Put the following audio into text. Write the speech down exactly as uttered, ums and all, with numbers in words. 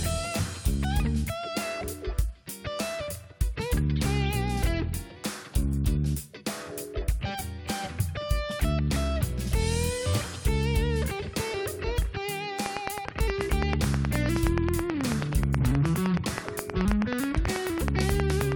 (no speech)